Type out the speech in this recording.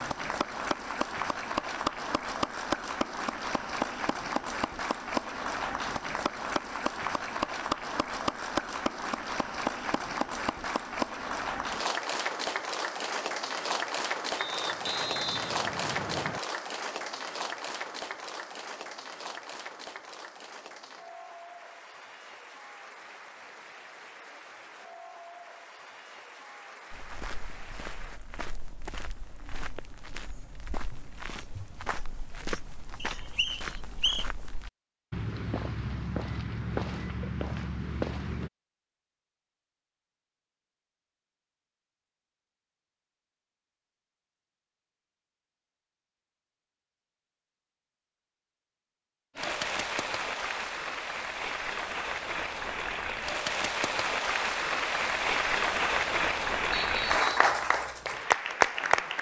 (no speech)